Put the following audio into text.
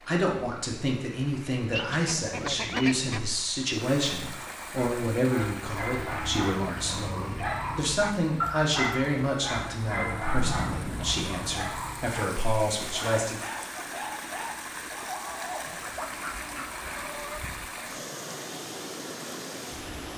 I don't want to think that anything that I say should loosen his situation, or whatever you call it, she remarked slowly. There's something I should very much like to know personally, she answered, after a pause which lasted.